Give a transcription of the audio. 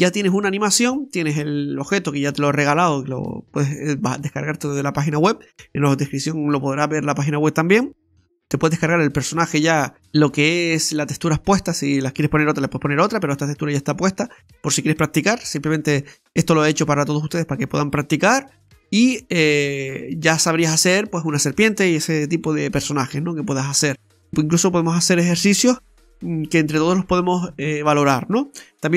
ya tienes una animación, tienes el objeto que ya te lo he regalado, lo puedes descargarte de la página web, en la descripción lo podrás ver la página web también. Te puedes descargar el personaje ya, lo que es las texturas puestas. Si las quieres poner otra, le puedes poner otra, pero esta textura ya está puesta por si quieres practicar. Simplemente esto lo he hecho para todos ustedes para que puedan practicar. Y ya sabrías hacer pues una serpiente y ese tipo de personajes, ¿no? Que puedas hacer. Incluso podemos hacer ejercicios que entre todos los podemos valorar, ¿no? También